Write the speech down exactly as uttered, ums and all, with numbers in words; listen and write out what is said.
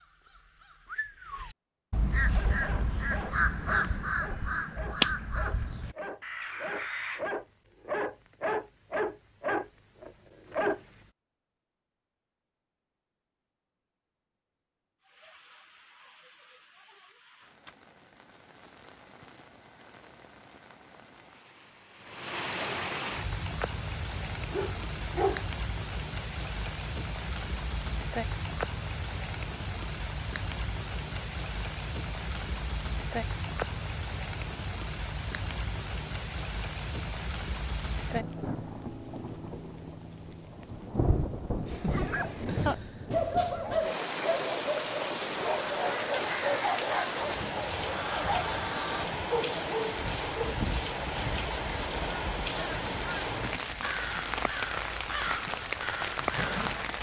Th- th- th- so,